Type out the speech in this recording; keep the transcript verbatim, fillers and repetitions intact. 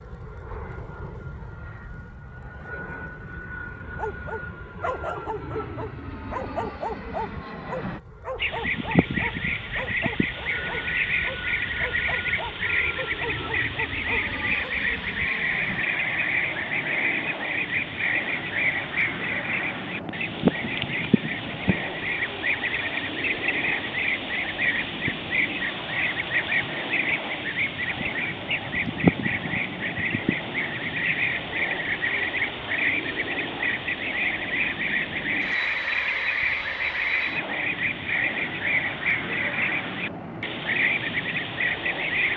(no speech)